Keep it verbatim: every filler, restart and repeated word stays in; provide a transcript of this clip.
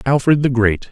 Alfred the Great.